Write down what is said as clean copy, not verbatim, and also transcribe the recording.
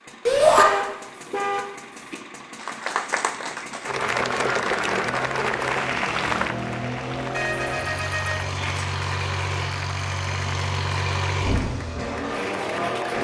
(no speech)